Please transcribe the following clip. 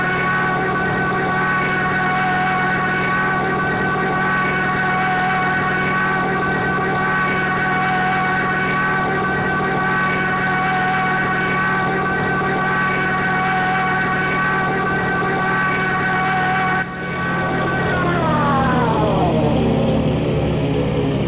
(no speech)